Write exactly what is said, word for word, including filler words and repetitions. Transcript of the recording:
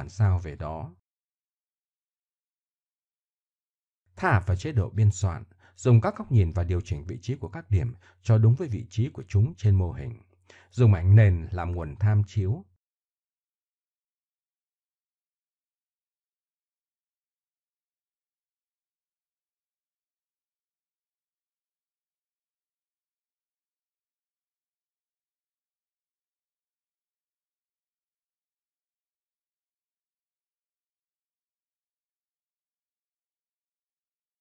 sao về đó. Thả vào chế độ biên soạn, dùng các góc nhìn và điều chỉnh vị trí của các điểm cho đúng với vị trí của chúng trên mô hình. Dùng ảnh nền làm nguồn tham chiếu.